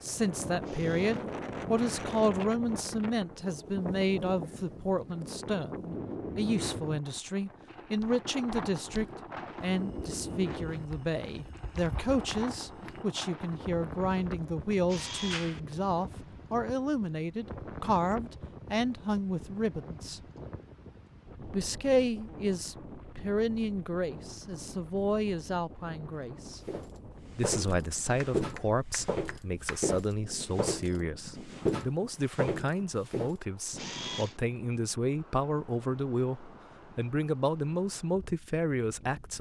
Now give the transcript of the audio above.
Since that period, what is called Roman cement has been made of the Portland stone, a useful industry, enriching the district and disfiguring the bay. Their coaches, which you can hear grinding the wheels 2 leagues off, are illuminated, carved, and hung with ribbons. Biscay is Pyrenean grace, as Savoy is Alpine grace. This is why the sight of a corpse makes us suddenly so serious. The most different kinds of motives obtain in this way power over the will, and bring about the most multifarious acts